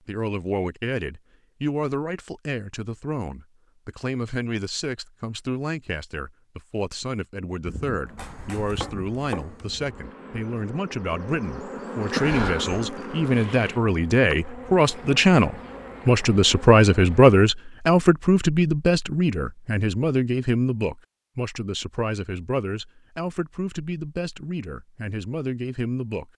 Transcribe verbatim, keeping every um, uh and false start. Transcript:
The Earl of Warwick added, "You are the rightful heir to the throne. The claim of Henry the Sixth comes through Lancaster, the fourth son of Edward the Third, yours through Lionel the Second." They learned much about Britain, for trading vessels, even at that early day, crossed the Channel. Much to the surprise of his brothers, Alfred proved to be the best reader, and his mother gave him the book. Much to the surprise of his brothers, Alfred proved to be the best reader, and his mother gave him the book.